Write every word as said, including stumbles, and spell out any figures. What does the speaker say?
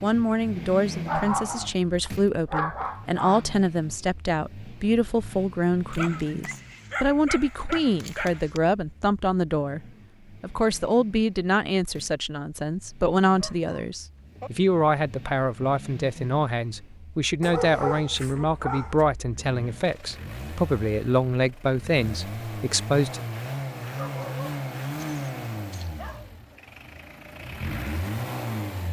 One morning, the doors of the princess's chambers flew open, and all ten of them stepped out, beautiful full-grown queen bees. "But I want to be queen!" cried the grub, and thumped on the door. Of course, the old bee did not answer such nonsense, but went on to the others. "If you or I had the power of life and death in our hands, we should no doubt arrange some remarkably bright and telling effects, probably at long leg both ends, exposed to